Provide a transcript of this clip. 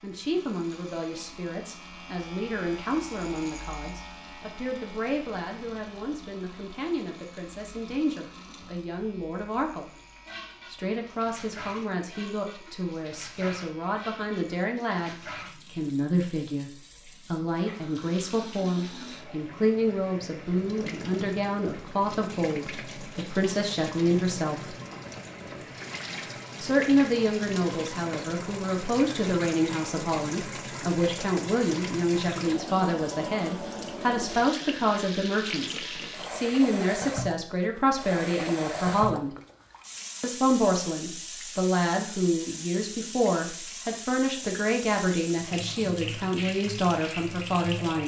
And chief among the rebellious spirits, as leader and counselor among the gods, appeared the brave lad who had once been the companion of the princess in danger, a young Lord of Arkle. Straight across his comrades he looked, to where, scarce a rod behind the daring lad, came another figure, a light and graceful form, in clinging robes of blue and undergown of cloth of gold, the Princess Chatelaine herself. Certain of the younger nobles, however, who were opposed to the reigning House of Holland, of which Count William, young Chatelain's father, was the head, had espoused the cause of the merchants, seeing in their success greater prosperity and wealth for Holland. This von Borselen, the lad who, years before, had furnished the grey gabardine that had shielded Count William's daughter from her father's line,